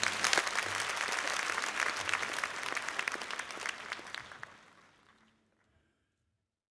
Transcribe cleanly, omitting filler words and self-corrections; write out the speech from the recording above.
(no speech)